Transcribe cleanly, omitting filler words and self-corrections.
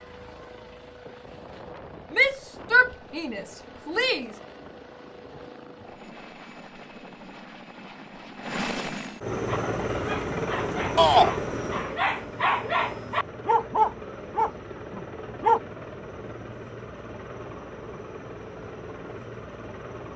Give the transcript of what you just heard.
Mr. Penis, please! Oh!